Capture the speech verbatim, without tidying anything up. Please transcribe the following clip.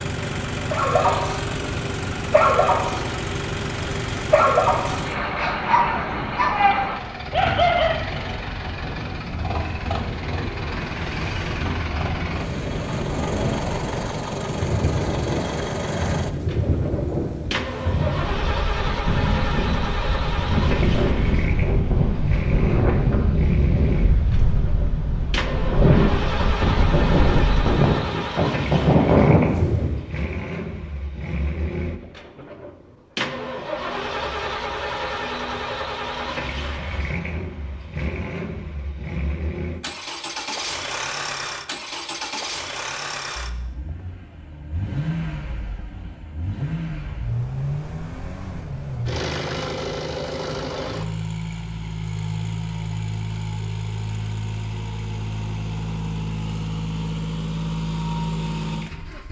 (no speech)